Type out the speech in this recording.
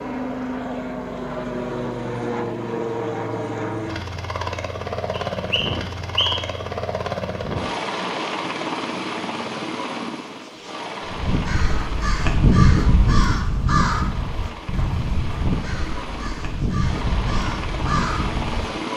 (no speech)